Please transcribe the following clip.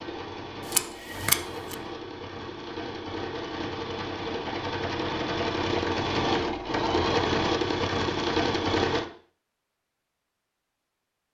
(no speech)